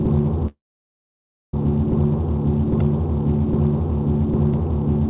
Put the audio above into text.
(no speech)